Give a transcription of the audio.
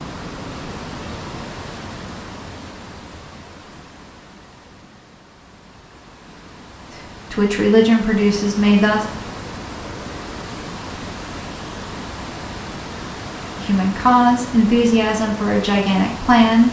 Which religion produces may thus human cause, enthusiasm for a gigantic plan,